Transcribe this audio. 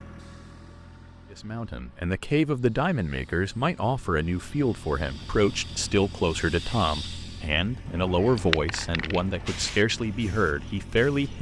Dismount him, and the Cave of the Diamond Makers might offer a new field for him, approached still closer to Tom, and, in a lower voice and one that could scarcely be heard, he fairly